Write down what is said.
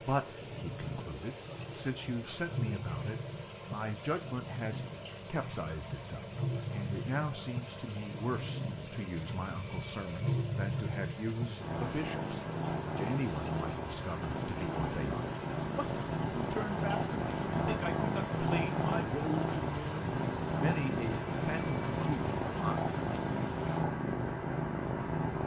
But," he concluded, "since you sent me about it, my judgment has capsized itself, and it now seems to me worse to use my uncle's sermons than to have used the bishop's, which anyone might discover to be what they are." "What!" returned Bascombe, "do you think I do not blame my woes to the Lord?" Many a phantom coup of mine.